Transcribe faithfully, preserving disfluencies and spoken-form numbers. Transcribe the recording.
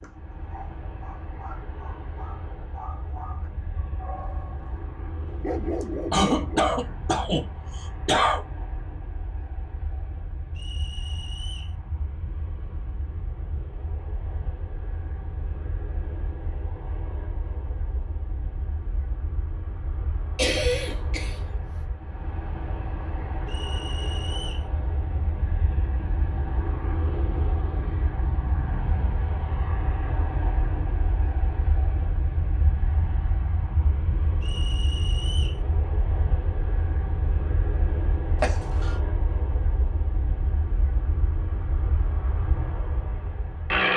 (no speech)